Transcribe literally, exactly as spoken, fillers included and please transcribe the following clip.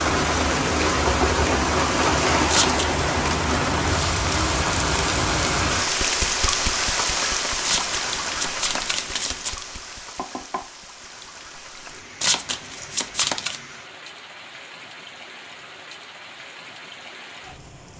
(no speech)